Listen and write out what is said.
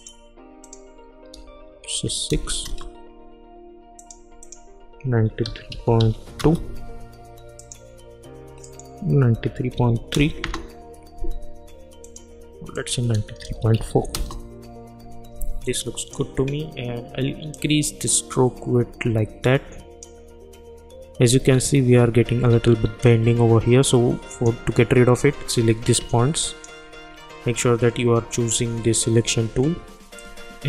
6 93.2 93.3 let's say 93.4. This looks good to me, and I'll increase the stroke width like that. As you can see, we are getting a little bit bending over here, so to get rid of it, select these points. Make sure that you are choosing the selection tool